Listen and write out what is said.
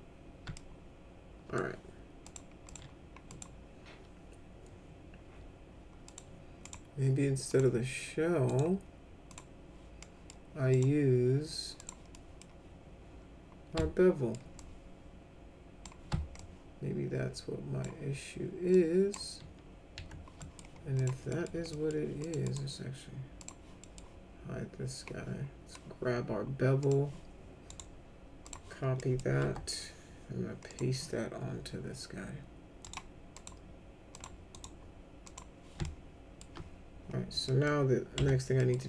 All right. Maybe instead of the shell, I use our bevel. Maybe that's what my issue is. And if that is what it is, let's actually hide this guy. Let's grab our bevel, copy that. I'm going to paste that onto this guy. All right, so now the next thing I need to